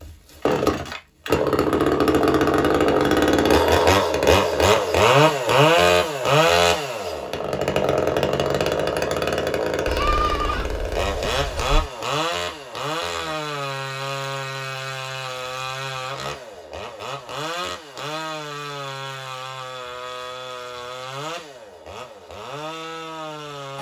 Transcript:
(no speech)